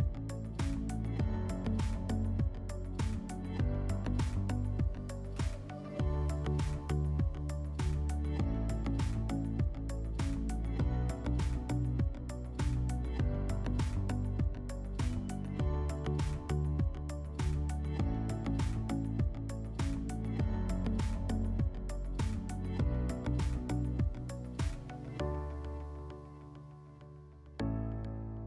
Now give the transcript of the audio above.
(no speech)